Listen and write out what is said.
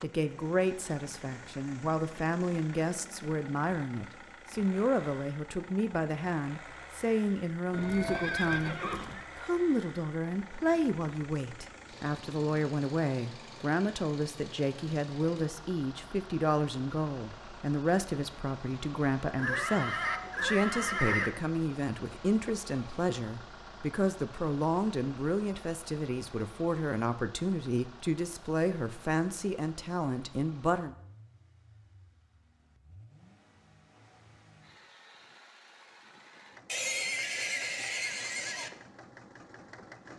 It gave great satisfaction, and while the family and guests were admiring it, Signora Vallejo took me by the hand, saying in her own musical tongue, "Come, little daughter, and play while you wait." After the lawyer went away, Grandma told us that Jakey had willed us each $50 in gold, and the rest of his property to Grandpa and herself. She anticipated the coming event with interest and pleasure, because the prolonged and brilliant festivities would afford her an opportunity to display her fancy and talent in butter.